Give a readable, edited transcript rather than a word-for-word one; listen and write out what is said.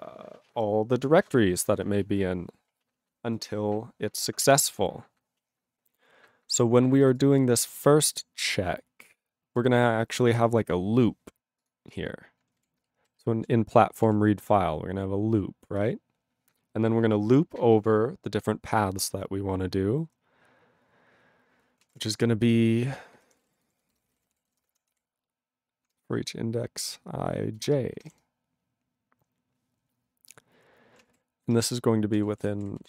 all the directories that it may be in until it's successful. So when we are doing this first check, we're going to actually have like a loop here. So in platform read file, we're going to have a loop, right? And then we're going to loop over the different paths that we want to do, which is going to be for each index ij. And this is going to be within